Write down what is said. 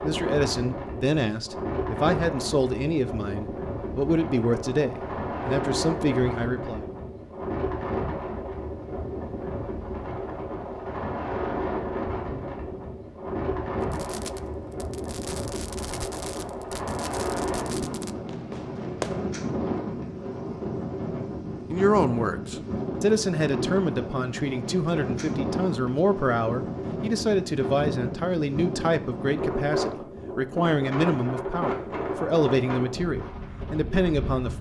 Mr. Edison then asked, if I hadn't sold any of mine, what would it be worth today? And after some figuring, I replied, in your own words. Edison had determined upon treating 250 tons or more per hour, he decided to devise an entirely new type of great capacity, requiring a minimum of power for elevating the material, and depending upon the